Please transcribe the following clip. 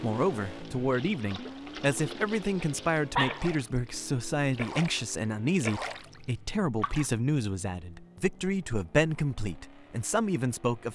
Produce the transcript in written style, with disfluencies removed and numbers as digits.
Moreover, toward evening, as if everything conspired to make Petersburg society anxious and uneasy, a terrible piece of news was added. Victory to have been complete, and some even spoke of